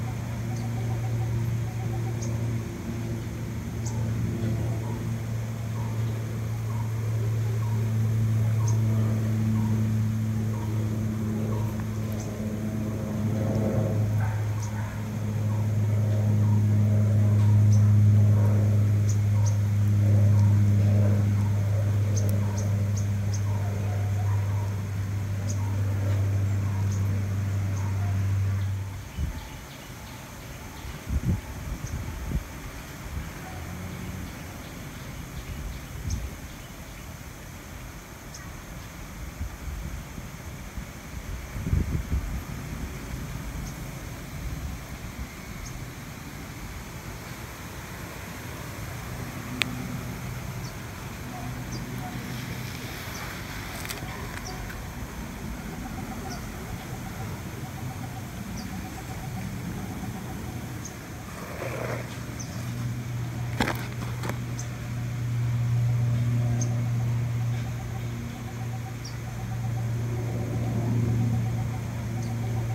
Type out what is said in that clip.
(no speech)